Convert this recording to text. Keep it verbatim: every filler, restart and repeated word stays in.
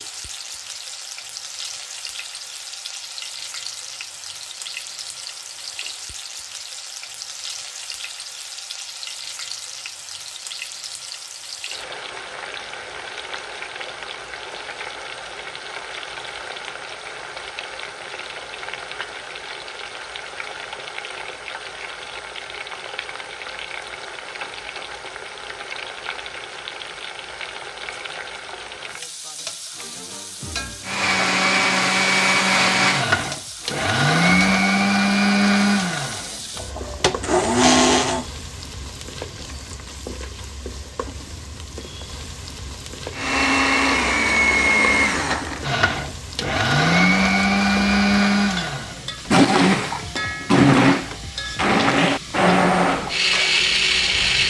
(no speech)